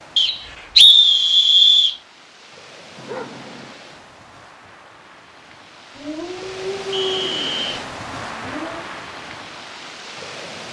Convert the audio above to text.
(no speech)